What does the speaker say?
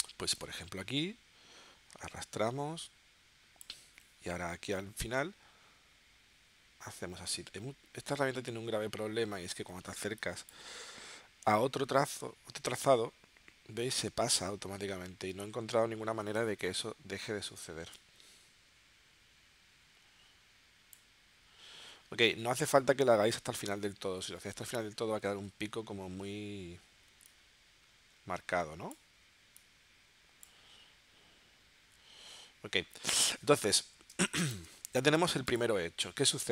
Pues por ejemplo aquí arrastramos y ahora aquí al final hacemos así. Esta herramienta tiene un grave problema y es que cuando te acercas a otro trazado, ¿veis? Se pasa automáticamente y no he encontrado ninguna manera de que eso deje de suceder. Ok, no hace falta que lo hagáis hasta el final del todo. Si lo hacéis hasta el final del todo va a quedar un pico como muy marcado, ¿no? Ok, entonces ya tenemos el primero hecho. ¿Qué sucede?